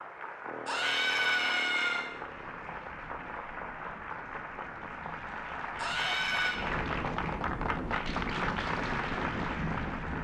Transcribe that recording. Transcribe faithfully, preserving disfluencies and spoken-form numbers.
(no speech)